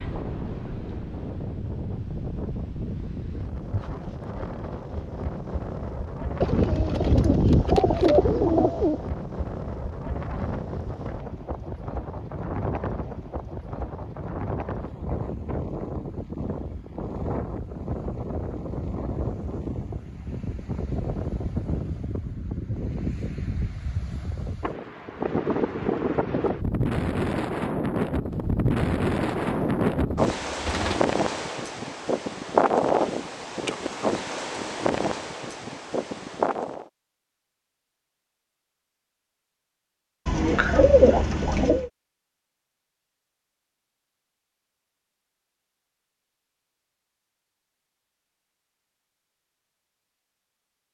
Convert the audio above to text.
(no speech)